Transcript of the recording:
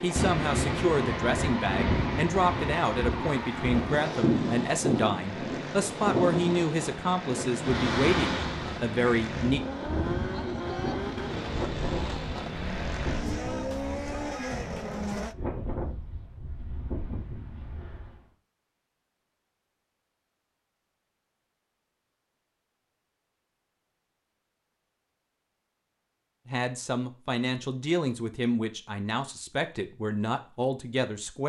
He somehow secured the dressing bag and dropped it out at a point between Grantham and Essendine, a spot where he knew his accomplices would be waiting, a very neat... had some financial dealings with him which I now suspected were not altogether square.